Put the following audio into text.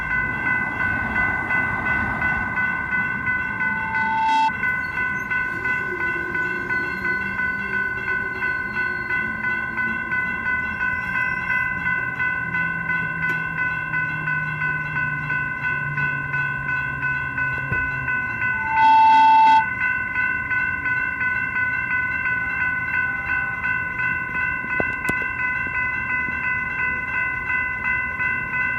(no speech)